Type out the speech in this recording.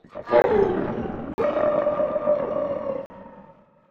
(no speech)